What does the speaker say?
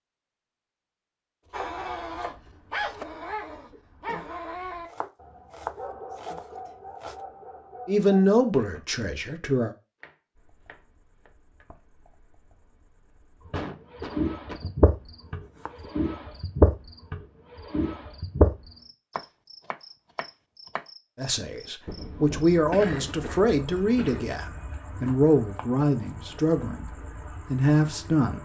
Even nobler treasure to our essays, which we are almost afraid to read again, enrolled, writhing, struggling, and half stunned.